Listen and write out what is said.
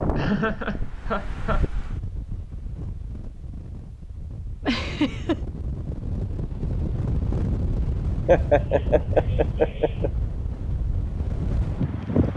(no speech)